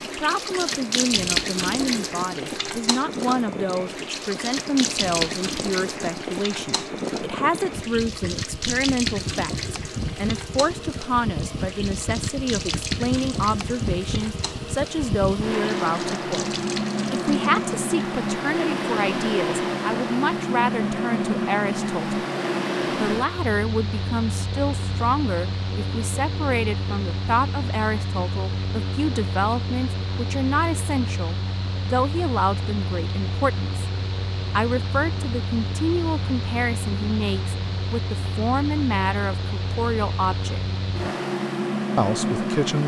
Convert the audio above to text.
problem of the union of the mind and body is not one of those which present themselves in pure speculation. It has its roots in experimental facts, and is forced upon us by the necessity of explaining observations such as those we are about to quote. If we had to seek paternity for ideas, I would much rather turn to Aristotle. The latter would become still stronger if we separated from the thought of Aristotle a few developments which are not essential, though he allowed them great importance. I refer to the continual comparison he makes with the form and matter of corporeal objects. House with kitchen